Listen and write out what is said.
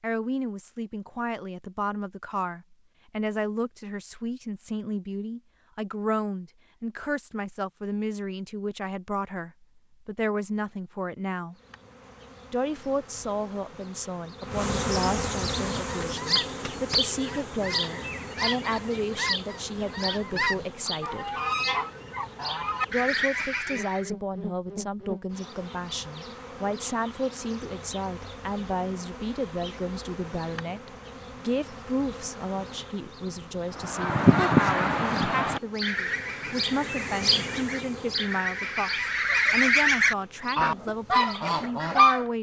Arowhena was sleeping quietly at the bottom of the car, and as I looked at her sweet and saintly beauty, I groaned and cursed myself for the misery into which I had brought her. But there was nothing for it now. Dorriforth saw Robinson upon this last trifling occasion with a secret pleasure and an admiration that she had never before excited. Dorriforth fixed his eyes upon her with some tokens of compassion, while Sandford seemed to exult, and by his repeated welcomes to the baronet, gave proofs how much he was rejoiced to see her. What hour till we passed the Reindeer, which must have been 150 miles across, and again I saw a tract of level plain running far away